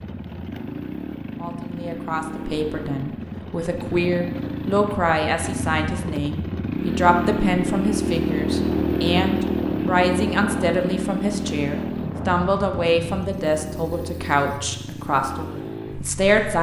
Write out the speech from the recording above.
haltingly across the paper then. With a queer, low cry as he signed his name, he dropped the pen from his fingers and, rising unsteadily from his chair, stumbled away from the desk toward the couch across the room and stared